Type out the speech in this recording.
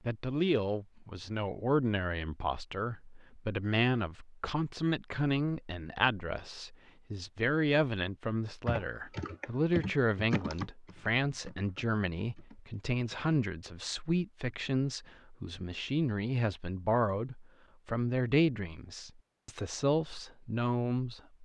that Delisle was no ordinary impostor, but a man of consummate cunning and address, is very evident from this letter. The literature of England, France, and Germany contains hundreds of sweet fictions whose machinery has been borrowed from their daydreams. The sylphs, gnomes,